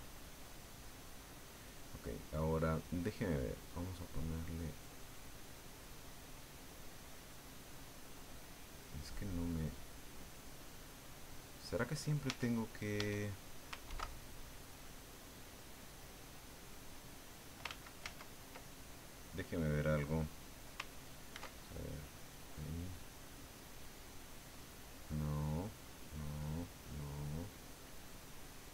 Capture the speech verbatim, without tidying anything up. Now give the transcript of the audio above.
Ok, ahora déjeme ver, vamos a ponerle, es que no me, ¿será que siempre tengo que déjeme ver algo? A ver, ahí. No, no, no.